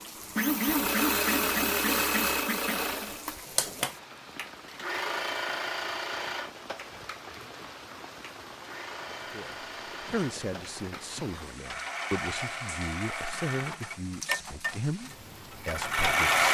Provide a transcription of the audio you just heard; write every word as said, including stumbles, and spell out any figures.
Really sad to see Silver now. Would listen to you say if you spoke to him. Ask